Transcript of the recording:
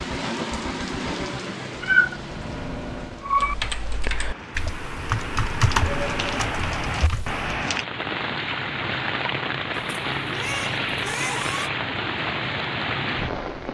(no speech)